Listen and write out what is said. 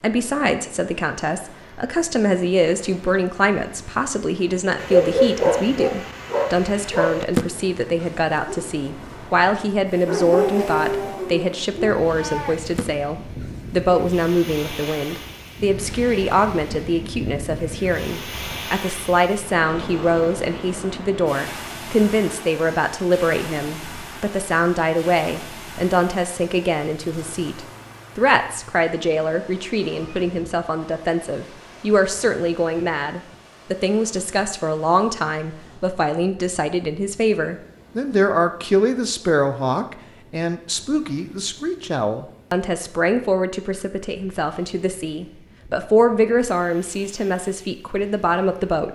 "And besides," said the Countess, "accustomed as he is to burning climates, possibly he does not feel the heat as we do." Dantès turned and perceived that they had got out to sea. While he had been absorbed in thought, they had shipped their oars and hoisted sail. The boat was now moving with the wind. The obscurity augmented the acuteness of his hearing. At the slightest sound he rose and hastened to the door, convinced they were about to liberate him. But the sound died away, and Dantès sank again into his seat. "Threats!" cried the jailer, retreating and putting himself on the defensive. "You are certainly going mad." The thing was discussed for a long time, but finally decided in his favor. "Then there are Killy the sparrowhawk and Spooky the screech owl." Dantès sprang forward to precipitate himself into the sea, but 4 vigorous arms seized him as his feet quitted the bottom of the boat.